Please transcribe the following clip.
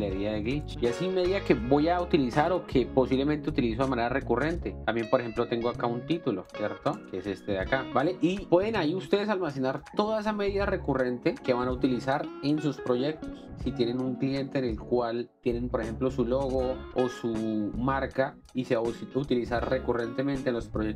galería de glitch, y así medida que voy a utilizar o que posiblemente utilizo de manera recurrente. También, por ejemplo, tengo acá un título, ¿cierto? Que es este de acá, ¿vale? Y pueden ahí ustedes almacenar toda esa medida recurrente que van a utilizar en sus proyectos. Si tienen un cliente en el cual tienen, por ejemplo, su logo o su marca y se va a utilizar recurrentemente en los proyectos